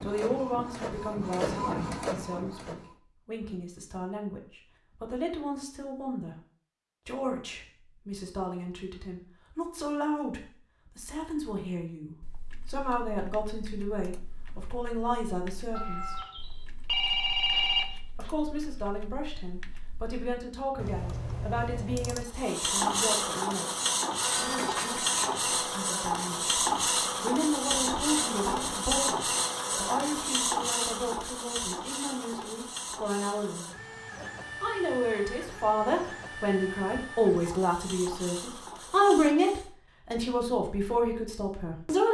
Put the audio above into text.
So they all want to become glass high, and some speak. Winking is the star language, but the little ones still wonder. "George," Mrs. Darling entreated him, "not so loud! The servants will hear you." Somehow they had got into the way of calling Liza the servants. Of course Mrs. Darling brushed him, but he began to talk again about it being a mistake and remember what I told you about the ball. I refuse to allow the dog to hold me in my nursery for an hour longer. "I know where it is, father," Wendy cried, always glad to be of service. "I'll bring it." And she was off before he could stop her.